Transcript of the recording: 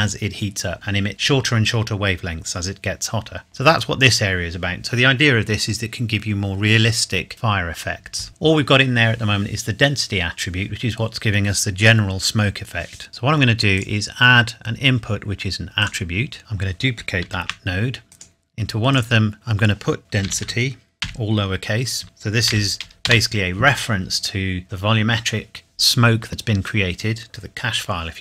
as it heats up and emits shorter and shorter wavelengths as it gets hotter. So that's what this area is about. So the idea of this is that it can give you more realistic fire effects. All we've got in there at the moment is the density attribute, which is what's giving us the general smoke effect. So what I'm going to do is add an input, which is an attribute. I'm going to duplicate that node. Into one of them, I'm going to put density, all lowercase. So this is basically a reference to the volumetric smoke that's been created, to the cache file, if